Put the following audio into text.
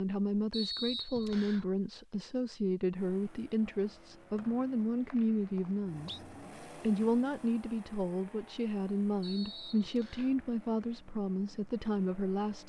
and how my mother's grateful remembrance associated her with the interests of more than one community of nuns. And you will not need to be told what she had in mind when she obtained my father's promise at the time of her last